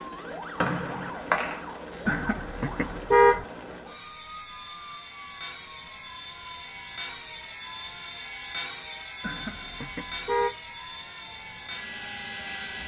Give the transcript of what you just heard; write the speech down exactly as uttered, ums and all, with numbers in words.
(no speech)